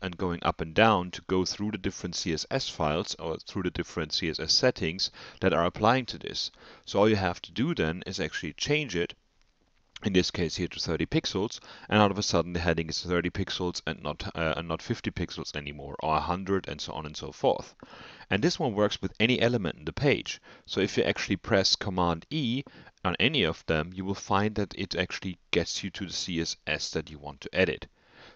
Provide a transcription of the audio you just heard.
and going up and down to go through the different CSS files or through the different CSS settings that are applying to this. So all you have to do then is actually change it, in this case here to 30 pixels, and all of a sudden the heading is 30 pixels and not 50 pixels anymore, or 100, and so on and so forth. And this one works with any element in the page. So if you actually press Command E on any of them, you will find that it actually gets you to the CSS that you want to edit.